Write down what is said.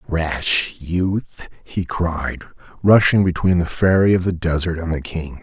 "Rash youth," he cried, rushing between the fairy of the desert and the king.